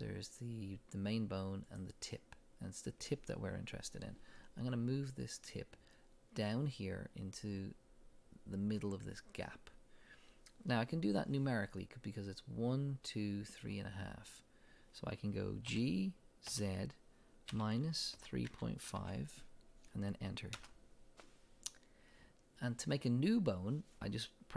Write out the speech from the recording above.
There's the main bone and the tip, and it's the tip that we're interested in. I'm going to move this tip down here into the middle of this gap. Now I can do that numerically because it's 1, 2, 3.5. So I can go G, Z, minus 3.5, and then enter. And to make a new bone, I just